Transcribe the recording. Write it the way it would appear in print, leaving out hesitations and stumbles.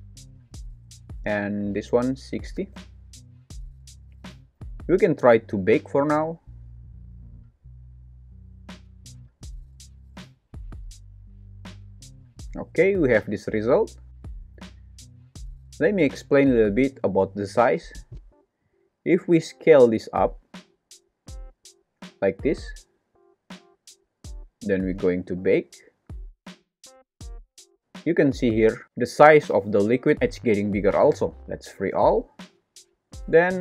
and this one 60. We can try to bake for now. Okay, we have this result. Let me explain a little bit about the size. If we scale this up like this, then we're going to bake. You can see here the size of the liquid is getting bigger also. Let's free all. Then